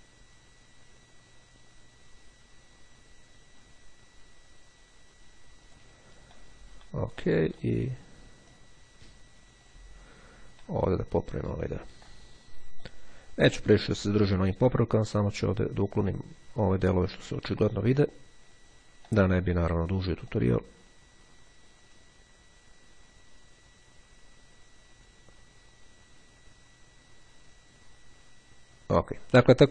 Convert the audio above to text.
Ok, i ovdje da popravim ovaj deo. Neću previše se zadržati na ovim popravkama, samo ću ovdje da uklonim ove delove što se očigledno vide, da ne bi naravno dužio tutorial. Ok, dakle